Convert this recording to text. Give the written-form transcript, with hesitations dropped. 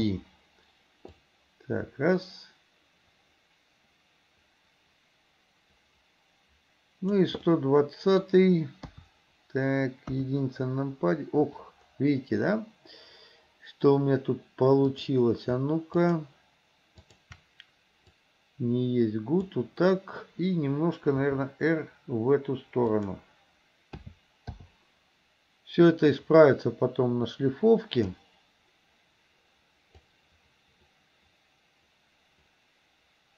Так, раз. Ну и 120. Так, единица на паде. Ох, видите, да? Что у меня тут получилось? А ну-ка. Не есть good. Вот так. И немножко, наверное, R в эту сторону. Все это исправится потом на шлифовке.